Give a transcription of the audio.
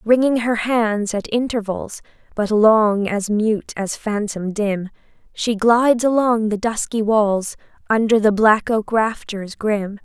wringing her hands at intervals, but long as mute as phantom dim, she glides along the dusky walls, under the black oak rafters grim.